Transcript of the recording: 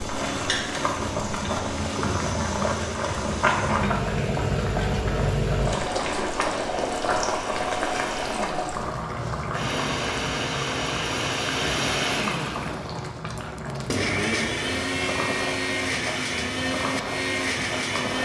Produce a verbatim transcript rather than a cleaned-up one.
(no speech)